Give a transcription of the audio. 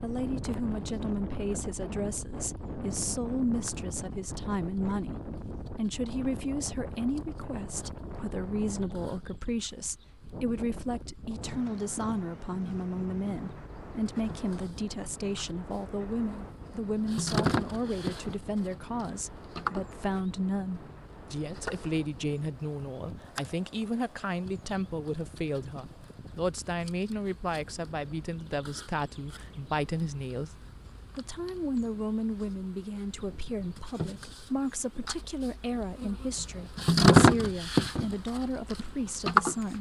A lady to whom a gentleman pays his addresses is sole mistress of his time and money, and should he refuse her any request, whether reasonable or capricious, it would reflect eternal dishonor upon him among the men, and make him the detestation of all the women. The women sought an orator to defend their cause, but found none. Yet, if Lady Jane had known all, I think even her kindly temper would have failed her. Lord Steyne made no reply except by beating the devil's tattoo and biting his nails. The time when the Roman women began to appear in public marks a particular era in history. Syria, and the daughter of a priest of the sun,